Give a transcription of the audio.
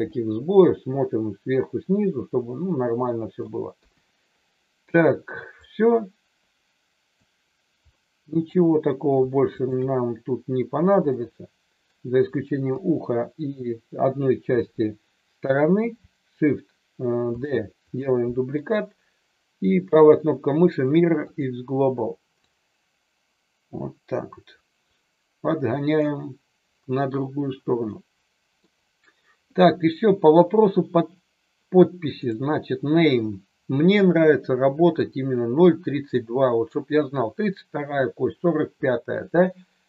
таких сбоев, смотрим сверху, снизу, чтобы нормально все было. Так, все. Ничего такого больше нам тут не понадобится, за исключением уха и одной части стороны. Shift-D, делаем дубликат, и правая кнопка мыши Mirror X Global. Вот так вот. Подгоняем на другую сторону. Так, и все, по вопросу подписи, значит, name. Мне нравится работать именно 0,32, вот, чтобы я знал, 32-я кость, 45-я, да?